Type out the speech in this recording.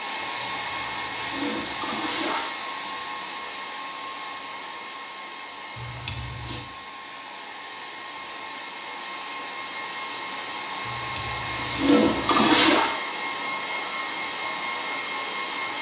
(no speech)